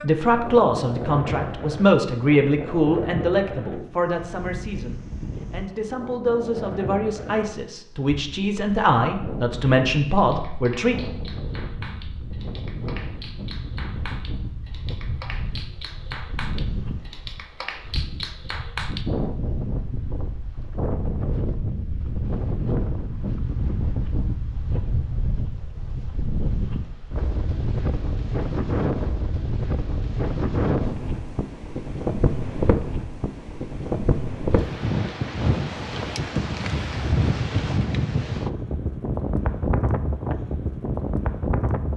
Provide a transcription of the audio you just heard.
The frat clause of the contract was most agreeably cool and delectable for that summer season, and the sample doses of the various ices to which Cheese and I, not to mention Pod, were treated.